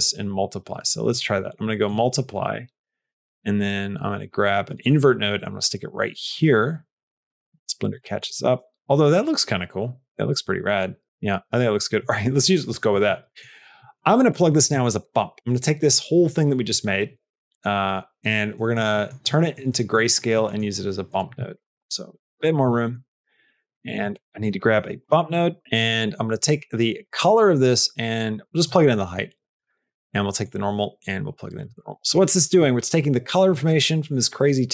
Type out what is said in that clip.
and multiply. So let's try that. I'm going to go multiply, and then I'm going to grab an invert node. I'm going to stick it right here. Blender catches up. Although that looks kind of cool. That looks pretty rad. Yeah, I think it looks good. All right, let's go with that. I'm going to plug this now as a bump. I'm going to take this whole thing that we just made, and we're going to turn it into grayscale and use it as a bump node. So a bit more room. And I need to grab a bump node, and I'm going to take the color of this and we'll just plug it in the height. And we'll take the normal and we'll plug it into the normal. So what's this doing? It's taking the color information from this crazy